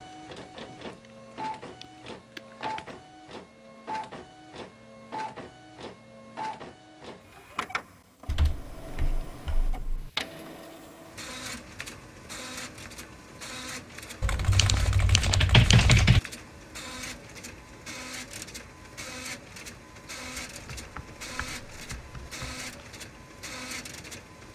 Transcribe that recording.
(no speech)